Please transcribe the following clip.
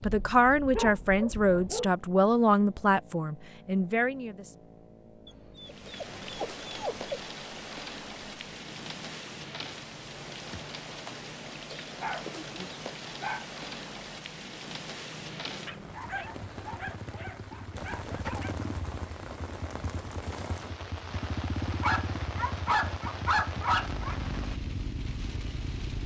but the car in which our friends rode stopped well along the platform and very near the...